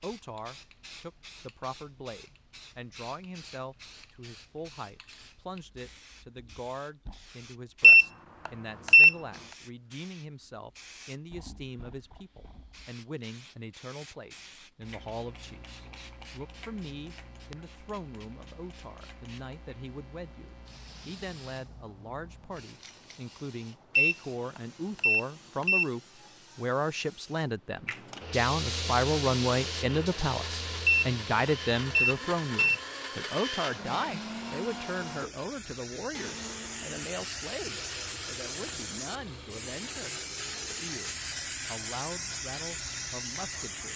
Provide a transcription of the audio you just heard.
O Tar took the proffered blade, and drawing himself to his full height, plunged it to the guard into his breast, in that single act redeeming himself in the esteem of his people, and winning an eternal place in the Hall of Chiefs. Look for me in the throne room of O Tar the night that he would wed you." He then led a large party, including A Kor and U Thor, from the roof, where our ships landed them, down a spiral runway into the palace, and guided them to the throne room. "If O Tar died, they would turn her over to the warriors and the male slaves, so there would be none to avenge her." Ears, a loud rattle of musketry,